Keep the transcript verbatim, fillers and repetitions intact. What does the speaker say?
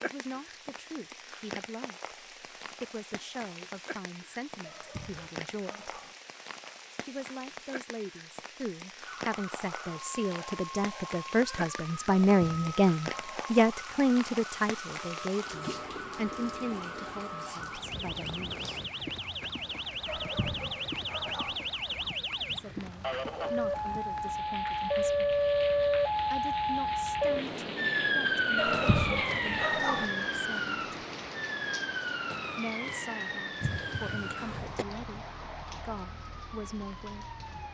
It was not the truth he had loved. It was the show of fine sentiment he had enjoyed. He was like those ladies who, having set their seal to the death of their first husbands by marrying again, yet cling to the title they gave them, and continue to call themselves by their names. Said Mary, not a little disappointed in husband. I did not stand to what invitation to an ordinary servant. Mary saw that, for any comfort to Letty, God was nowhere.